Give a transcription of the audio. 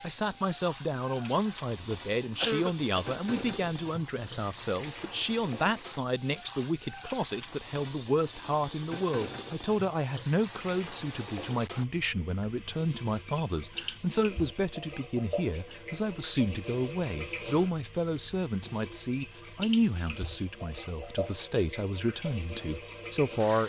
I sat myself down on one side of the bed and she on the other, and we began to undress ourselves, but she on that side next the wicked closet that held the worst heart in the world. I told her I had no clothes suitable to my condition when I returned to my father's, and so it was better to begin here, as I was soon to go away, that all my fellow servants might see I knew how to suit myself to the state I was returning to. So far,